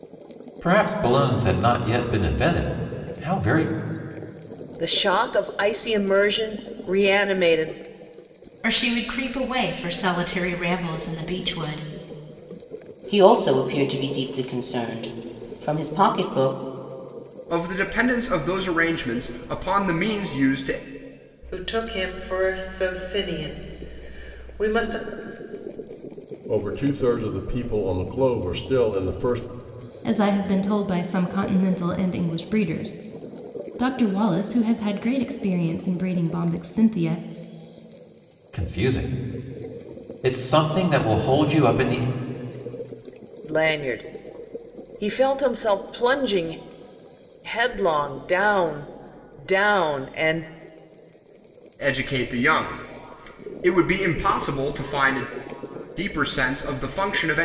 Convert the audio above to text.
Perhaps balloons had not yet been invented. How very... The shock of icy immersion reanimated. Or she would creep away for solitary rambles in the beechwood. He also appeared to be deeply concerned. From his pocketbook... Of the dependence of those arrangements upon the means used to... Who took him for a Socinian. We must have... Over 2/3 of the people on the globe are still in the first... As I have been told by some continental and English breeders. Dr. Wallace, who has had great experience in breeding Bombyx cynthia... Confusing. It's something that will hold you up in the... Lanyard. He felt himself plunging headlong down, and... Educate the young. It would be impossible to find a deeper sense of the function of